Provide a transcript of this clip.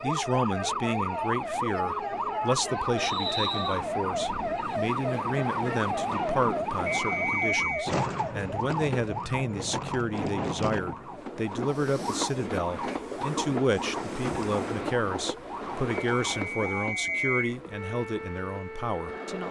These Romans, being in great fear, lest the place should be taken by force, made an agreement with them to depart upon certain conditions. And when they had obtained the security they desired, they delivered up the citadel, into which the people of Machaerus put a garrison for their own security and held it in their own power.